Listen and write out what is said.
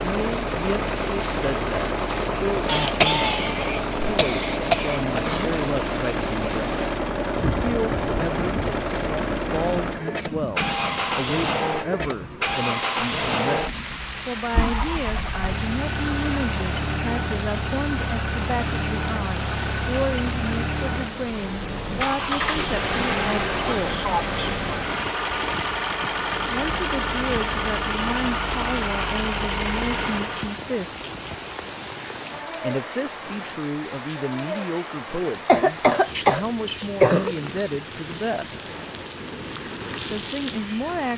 Yet still steadfast, still unchanging, poised upon my very much ripening breast, to feel forever its soft fall and swell, awake forever in our sweet unrest. For by ideas I do not mean images such as are formed at the back of the eye or in the midst of the brain, but your conceptions of thought. Once it appeared that the mind's power over the emotions consists And if this be true of even mediocre poetry, how much more are we indebted for the best? The thing is more